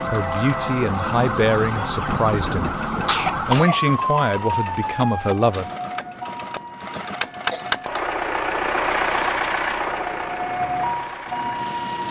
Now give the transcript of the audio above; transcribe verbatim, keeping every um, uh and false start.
Her beauty and high bearing surprised him, and when she inquired what had become of her lover,